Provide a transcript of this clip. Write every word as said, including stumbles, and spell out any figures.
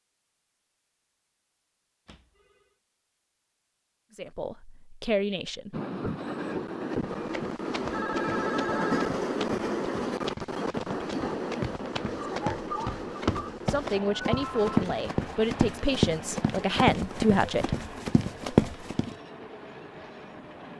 Example, Carrie Nation. Something which any fool can lay, but it takes patience, like a hen, to hatch it.